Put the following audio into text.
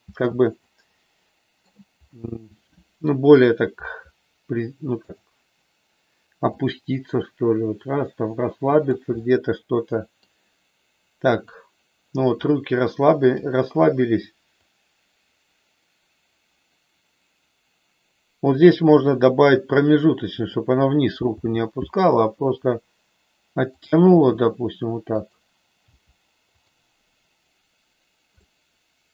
как бы, ну, более так, ну, так, опуститься, что ли, вот раз, там расслабиться где-то, что-то. Так, ну вот руки расслабились. Вот здесь можно добавить промежуточно, чтобы она вниз руку не опускала, а просто оттянула, допустим, вот так.